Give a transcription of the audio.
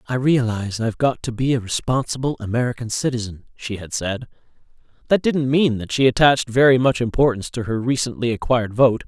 "I realize I've got to be a responsible American citizen," she had said. That didn't mean that she attached very much importance to her recently acquired vote.